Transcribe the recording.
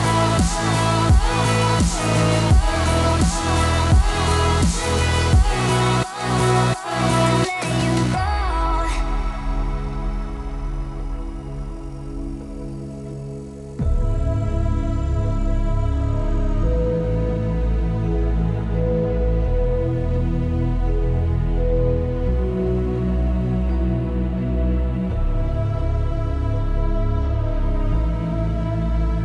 (no speech)